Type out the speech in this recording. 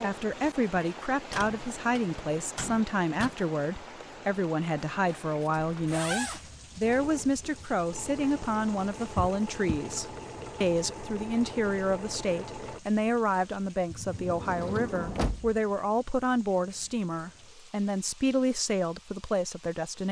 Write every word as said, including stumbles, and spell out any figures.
After everybody crept out of his hiding place some time afterward, everyone had to hide for a while, you know, there was Mister Crow sitting upon one of the fallen trees. Gazed through the interior of the state, and they arrived on the banks of the Ohio River, where they were all put on board a steamer, and then speedily sailed for the place of their destination.